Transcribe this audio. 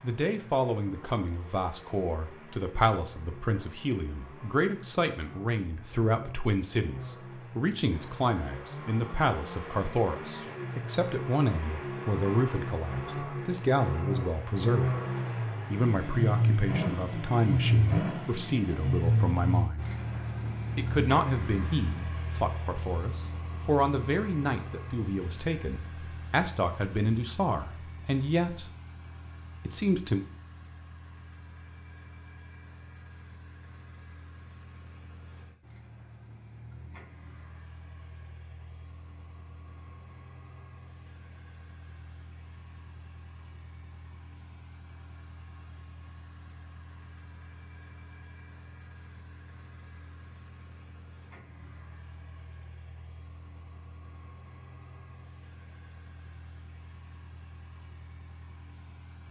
The day following the coming of Vascour to the palace of the Prince of Helium, great excitement reigned throughout the twin cities, reaching its climax in the palace of Carthoris. Except at one end, where the roof had collapsed, this gallery was well preserved. Even my preoccupation about the time machine receded a little from my mind. It could not have been he, thought Carthoris, for on the very night that Thulia was taken, Astok had been in Dusar, and yet... It seemed to